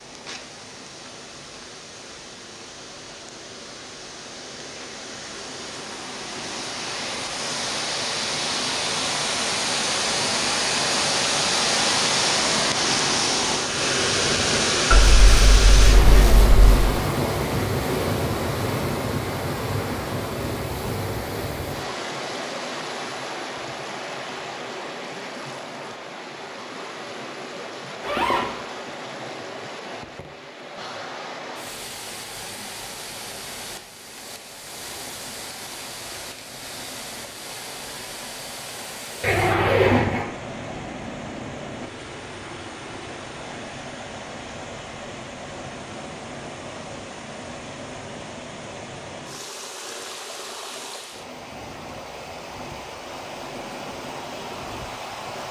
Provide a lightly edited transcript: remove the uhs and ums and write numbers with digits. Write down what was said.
(no speech)